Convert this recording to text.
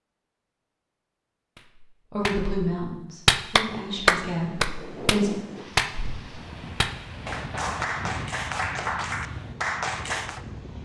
Over the blue mountains, where the ash trees gather.